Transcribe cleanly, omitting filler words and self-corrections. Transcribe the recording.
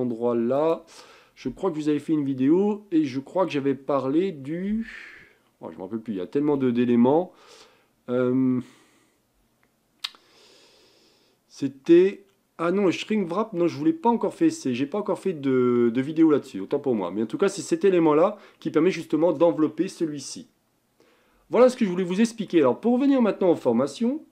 endroit là, je crois que vous avez fait une vidéo et je crois que j'avais parlé du... Oh, je ne me rappelle plus, il y a tellement d'éléments. C'était... Ah non, shrink wrap, non, je ne voulais pas encore faire, j'ai pas encore fait de vidéo là-dessus, autant pour moi. Mais en tout cas, c'est cet élément-là qui permet justement d'envelopper celui-ci. Voilà ce que je voulais vous expliquer. Alors, pour revenir maintenant aux formations,